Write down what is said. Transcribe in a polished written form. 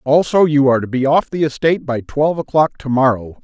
Also, you are to be off the estate by 12 o'clock tomorrow.